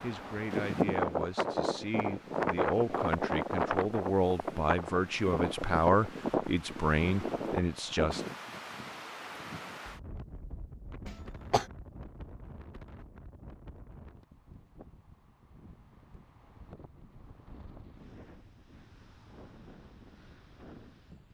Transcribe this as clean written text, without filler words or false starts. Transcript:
His great idea was to see the old country control the world by virtue of its power, its brain, and its justice.